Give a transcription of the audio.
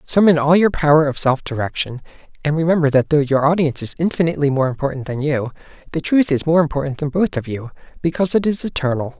Summon all your power of self-direction, and remember that though your audience is infinitely more important than you, the truth is more important than both of you, because it is eternal.